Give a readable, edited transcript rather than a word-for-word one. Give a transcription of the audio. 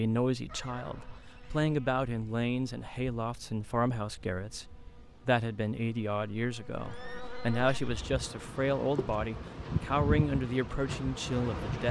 A noisy child, playing about in lanes and haylofts and farmhouse garrets. That had been 80-odd years ago, and now she was just a frail old body, cowering under the approaching chill of the death.